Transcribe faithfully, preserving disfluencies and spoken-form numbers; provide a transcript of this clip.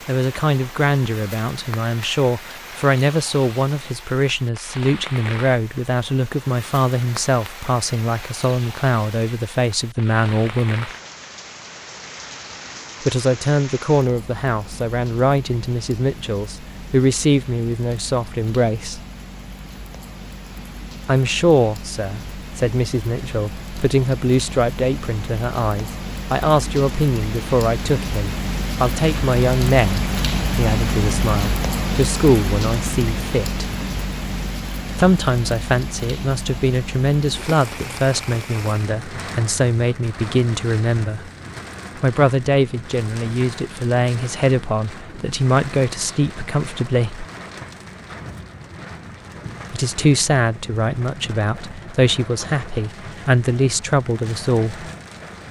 There was a kind of grandeur about him, I am sure, for I never saw one of his parishioners salute him in the road without a look of my father himself passing like a solemn cloud over the face of the man or woman. But as I turned the corner of the house, I ran right into Missus Mitchell's, who received me with no soft embrace. "I'm sure, sir," said Missus Mitchell, putting her blue-striped apron to her eyes, "I asked your opinion before I took him. I'll take my young men," he added with a smile, "to school when I see fit." Sometimes I fancy it must have been a tremendous flood that first made me wonder, and so made me begin to remember. My brother David generally used it for laying his head upon, that he might go to sleep comfortably. It is too sad to write much about, though she was happy, and the least troubled of us all.